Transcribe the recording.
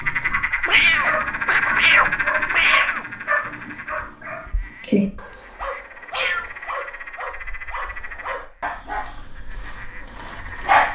Okay.